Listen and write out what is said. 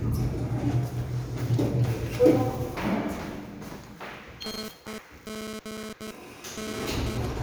(no speech)